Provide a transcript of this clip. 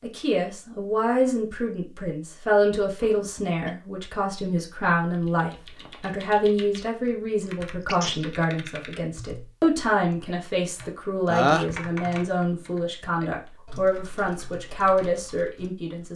Achaeus, a wise and prudent prince, fell into a fatal snare, which cost him his crown and life, after having used every reasonable precaution to guard himself against it. No time can efface the cruel ideas of a man's own foolish conduct, or of affronts which cowardice or impudence